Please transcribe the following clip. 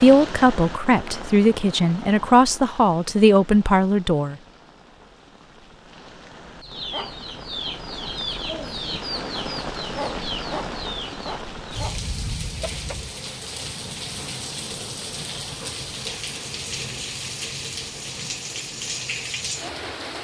The old couple crept through the kitchen and across the hall to the open parlor door.